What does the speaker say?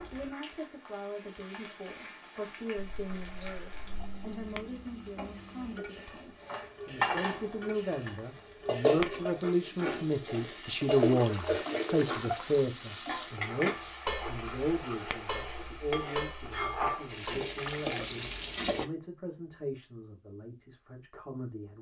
Leonessa took Lala the day before, for fear of being observed, and her motives and feelings calmed a bit more. On the 20th of November, the Military Revolutionary Committee issued a warning. The place was a theatre, in which, under old routine, the audience would have access to glittering lenses, animated presentations of the latest French comedy